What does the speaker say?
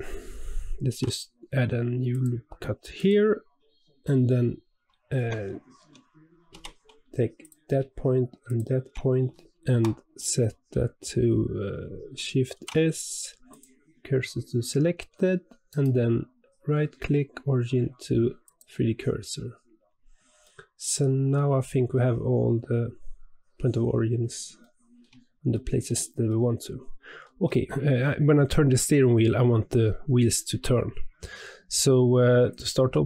let's just add a new loop cut here, and then take that point and set that to Shift S, cursor to selected, and then right click origin to 3D cursor. So now I think we have all the point of origins in the places that we want to. Okay, when I turn the steering wheel, I want the wheels to turn. So to start off,